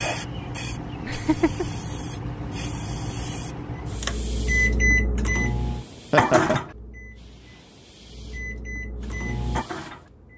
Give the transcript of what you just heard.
(no speech)